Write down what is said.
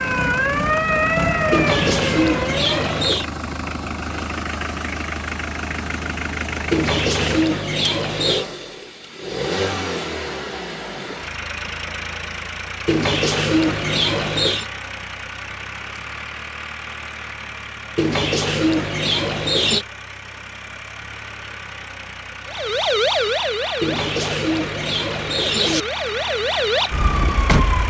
(no speech)